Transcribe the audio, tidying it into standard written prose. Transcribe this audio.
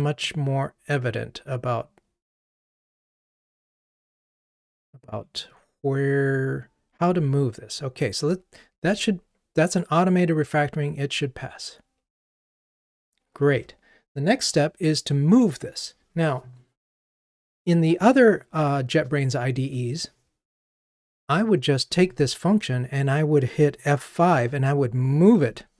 much more evident about how to move this. Okay, so that's an automated refactoring. It should pass. Great. The next step is to move this. Now, in the other JetBrains IDEs, I would just take this function and I would hit F5 and I would move it